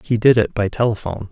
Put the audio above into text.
He did it by telephone.